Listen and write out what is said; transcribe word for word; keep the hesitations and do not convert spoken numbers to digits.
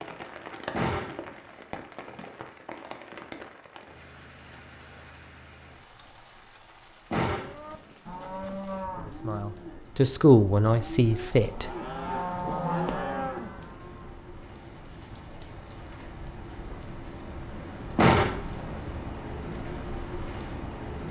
Smile. To school when I see fit.